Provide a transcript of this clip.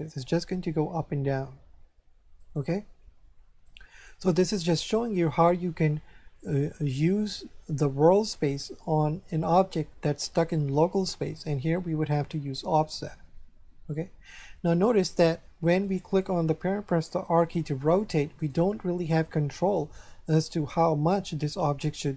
It's just going to go up and down. Okay, so this is just showing you how you can use the world space on an object that's stuck in local space, and here we would have to use offset. Okay, now notice that when we click on the parent, press the R key to rotate, we don't really have control as to how much this object should